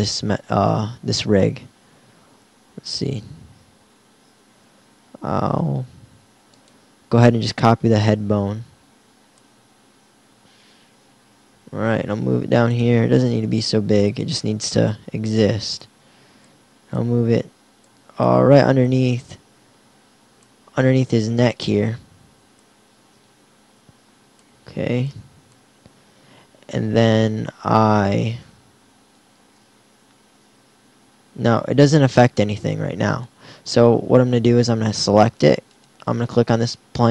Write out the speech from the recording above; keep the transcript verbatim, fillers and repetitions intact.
this uh this rig. Let's see. I'll go ahead and just copy the head bone. Alright, I'll move it down here. It doesn't need to be so big, it just needs to exist. I'll move it uh, right underneath underneath his neck here. Okay. And then I no, it doesn't affect anything right now. So what I'm going to do is I'm going to select it. I'm going to click on this plane.